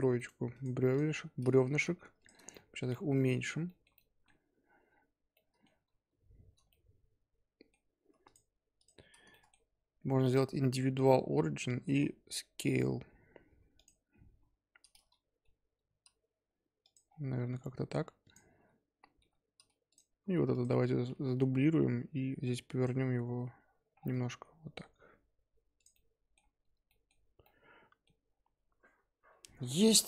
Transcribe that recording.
троечку бревнышек. Сейчас их уменьшим. Можно сделать Individual Origin и Scale. Наверное, как-то так. И вот это давайте задублируем и здесь повернем его немножко вот так. Есть.